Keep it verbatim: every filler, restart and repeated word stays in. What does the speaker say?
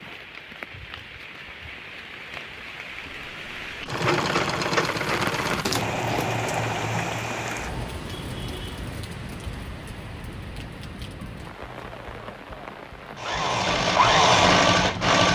(no speech)